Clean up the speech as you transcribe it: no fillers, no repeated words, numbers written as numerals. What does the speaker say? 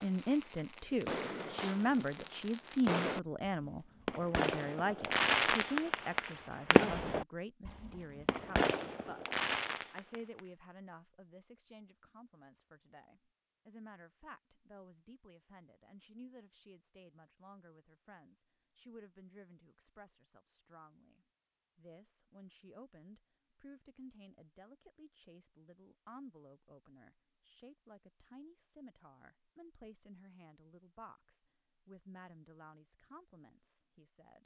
In an instant, too, she remembered that she had seen this little animal, or one very like it, taking its exercise on a great mysterious couch. But I say that we have had enough of this exchange of compliments for today. As a matter of fact, Belle was deeply offended, and she knew that if she had stayed much longer with her friends, she would have been driven to express herself strongly. This, when she opened, proved to contain a delicately chased little envelope opener, shaped like a tiny scimitar, and placed in her hand a little box, with Madame Delaunay's compliments, he said.